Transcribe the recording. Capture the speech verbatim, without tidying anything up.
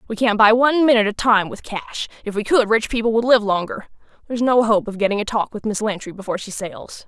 We can't buy one minute at a time with cash. If we could, rich people would live longer. There's no hope of getting a talk with Miss Lantry before she sails.